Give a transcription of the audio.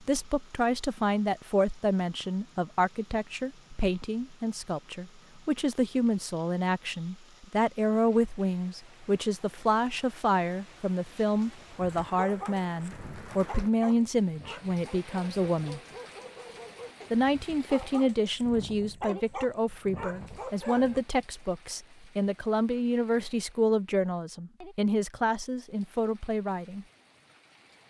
This book tries to find that fourth dimension of architecture, painting, and sculpture, which is the human soul in action, that arrow with wings, which is the flash of fire from the film or the heart of man, or Pygmalion's image when it becomes a woman. The 1915 edition was used by Victor O. Freeburg as one of the textbooks in the Columbia University School of Journalism in his classes in photoplay writing.